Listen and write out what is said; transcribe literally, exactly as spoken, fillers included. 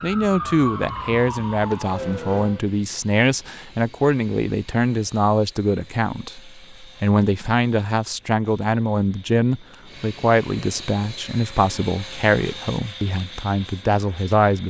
They know, too, that hares and rabbits often fall into these snares, and accordingly they turn this knowledge to good account. And when they find a half-strangled animal in the gin, they quietly dispatch, and if possible, carry it home. He had time to dazzle his eyes